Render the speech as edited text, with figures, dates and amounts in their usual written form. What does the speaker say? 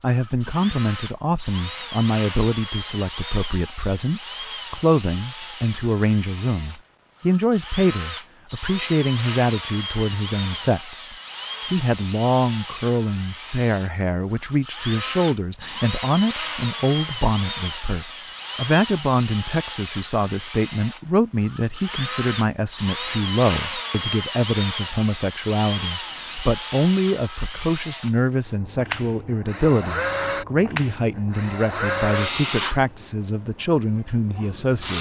I have been complimented often on my ability to select appropriate presents, clothing, and to arrange a room. He enjoys Peter, appreciating his attitude toward his own sex. He had long, curling, fair hair which reached to his shoulders, and on it an old bonnet was perched. A vagabond in Texas who saw this statement wrote me that he considered my estimate too low to give evidence of homosexuality, but only of precocious nervous and sexual irritability, greatly heightened and directed by the secret practices of the children with whom he associated.